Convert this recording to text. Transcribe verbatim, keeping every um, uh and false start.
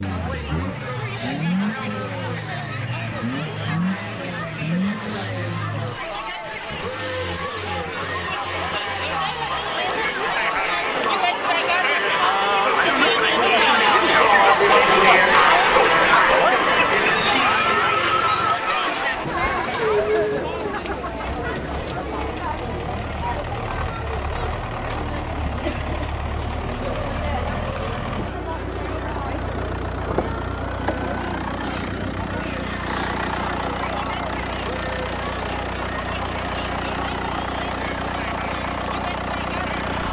(no speech)